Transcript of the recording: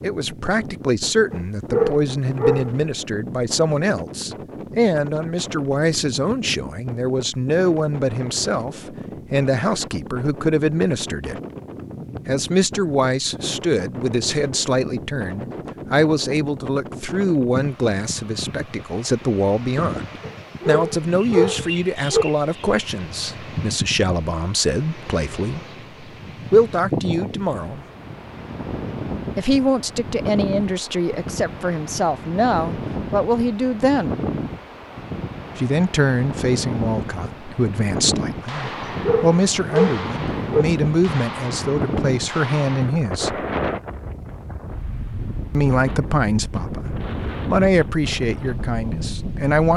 It was practically certain that the poison had been administered by someone else, and on Mr. Weiss's own showing, there was no one but himself and the housekeeper who could have administered it. As Mr. Weiss stood with his head slightly turned, I was able to look through one glass of his spectacles at the wall beyond. "Now it's of no use for you to ask a lot of questions," Mrs. Schallibaum said playfully. "We'll talk to you tomorrow." "If he won't stick to any industry except for himself now, what will he do then?" She then turned, facing Walcott, who advanced slightly, while Mr. Underwood made a movement as though to place her hand in his. "Me like the pines, Papa, but I appreciate your kindness, and I want